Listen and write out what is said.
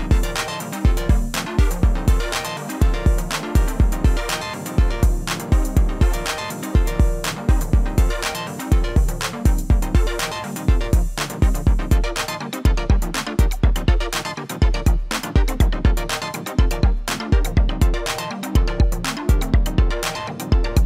(no speech)